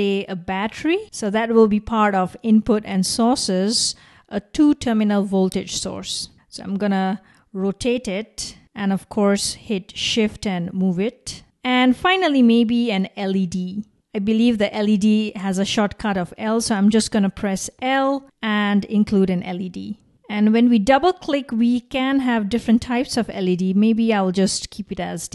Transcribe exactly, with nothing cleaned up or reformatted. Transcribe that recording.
a battery. So that will be part of input and sources, a two-terminal voltage source. So I'm gonna rotate it and of course hit shift and move it. And finally, maybe an L E D. I believe the L E D has a shortcut of L, so I'm just gonna press L and include an L E D. And when we double click, we can have different types of L E D. Maybe I'll just keep it as